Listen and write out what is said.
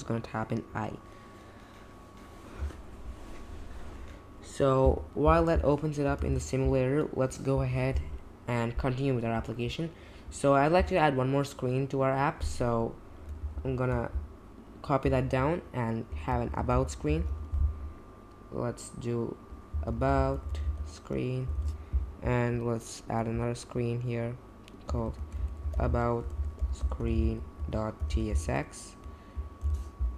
just going to tap in I. So while that opens it up in the simulator, let's go ahead and continue with our application. So I'd like to add one more screen to our app, so I'm gonna copy that down and have an about screen. Let's do about screen, and let's add another screen here called about screen.tsx.